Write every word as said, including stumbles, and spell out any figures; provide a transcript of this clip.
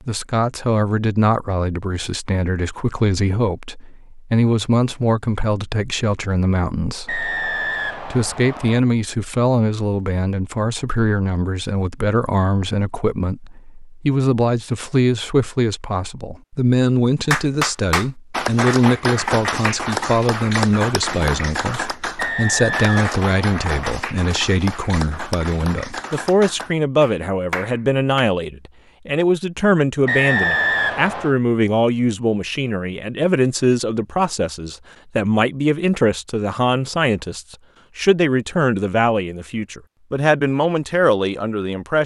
The Scots, however, did not rally to Bruce's standard as quickly as he hoped, and he was once more compelled to take shelter in the mountains. To escape the enemies who fell on his little band in far superior numbers and with better arms and equipment, he was obliged to flee as swiftly as possible. The men went into the study, and little Nicholas Bolkonsky followed them unnoticed by his uncle, and sat down at the writing table in a shady corner by the window. The forest screen above it, however, had been annihilated, and it was determined to abandon it, after removing all usable machinery and evidences of the processes that might be of interest to the Han scientists should they return to the valley in the future, but had been momentarily under the impression